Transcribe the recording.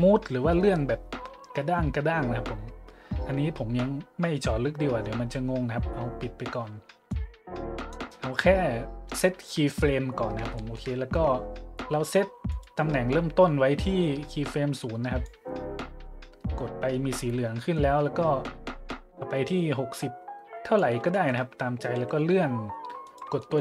มูดหรือว่าเลื่อนแบบกระด้างนะครับผมอันนี้ผมยังไม่เจาะลึกดีกว่าเดี๋ยวมันจะงงนะครับเอาปิดไปก่อนเอาแค่เซตคีย์เฟรมก่อนนะครับผมโอเคแล้วก็เราเซตตำแหน่งเริ่มต้นไว้ที่คีย์เฟรม0นะครับกดไปมีสีเหลืองขึ้นแล้วก็ไปที่60เท่าไหร่ก็ได้นะครับตามใจแล้วก็เลื่อนกดตัว